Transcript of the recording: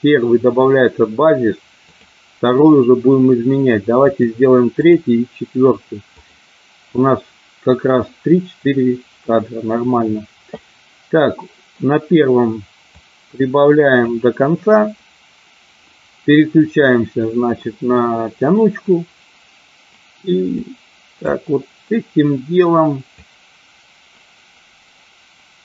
Первый добавляется базис, второй уже будем изменять. Давайте сделаем третий и четвертый. У нас как раз 3-4 кадра, нормально. Так, на первом прибавляем до конца. Переключаемся, значит, на тянучку. И так вот этим делом